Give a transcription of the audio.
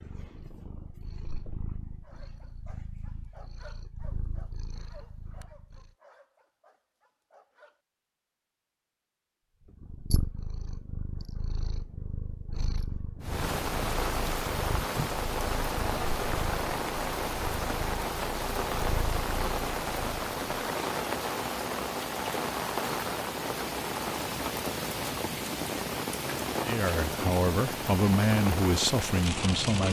However, of a man who is suffering from some